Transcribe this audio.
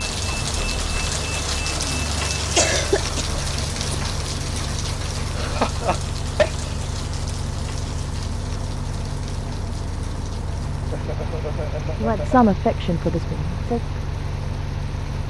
You had some affection for this woman, so